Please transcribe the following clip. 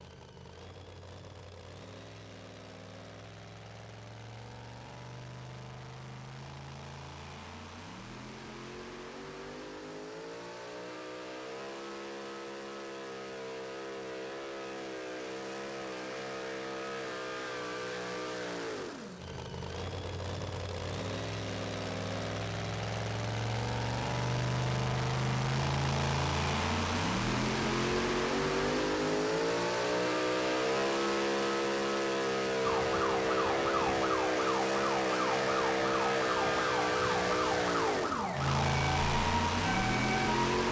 (no speech)